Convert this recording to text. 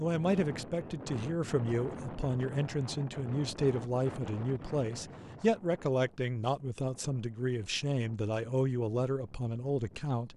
Though I might have expected to hear from you upon your entrance into a new state of life at a new place, yet recollecting, not without some degree of shame, that I owe you a letter upon an old account,